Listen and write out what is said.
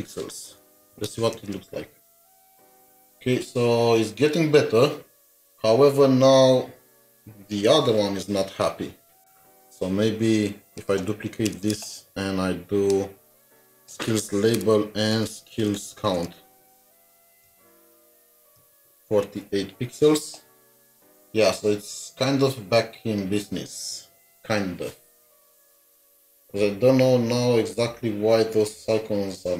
pixels. Let's see what it looks like. Okay, so it's getting better. However, now the other one is not happy. So maybe if I duplicate this and I do skills label and skills count, 48 pixels. Yeah, so it's kind of back in business, kind of. I don't know now exactly why those icons are